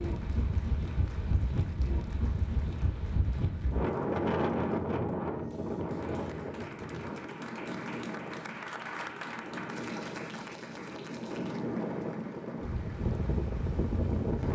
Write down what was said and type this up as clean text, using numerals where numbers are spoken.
(no speech)